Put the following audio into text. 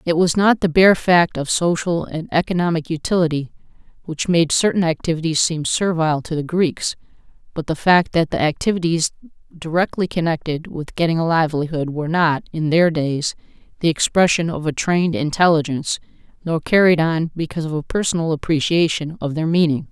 It was not the bare fact of social and economic utility which made certain activities seem servile to the Greeks, but the fact that the activities directly connected with getting a livelihood were not, in their days, the expression of a trained intelligence, nor carried on because of a personal appreciation of their meaning.